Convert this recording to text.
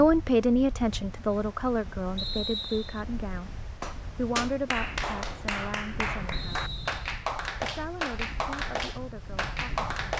No one paid any attention to the little colored girl in the faded blue cotton gown, who wandered about the paths in a loungy summer house. But Sally noticed two of the older girls talking to her.